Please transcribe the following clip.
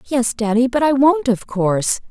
Yes, Daddy, but I won't, of course.